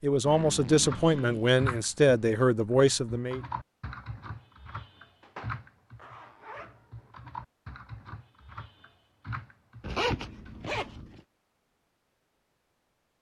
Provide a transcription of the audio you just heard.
It was almost a disappointment when, instead, they heard the voice of the mate.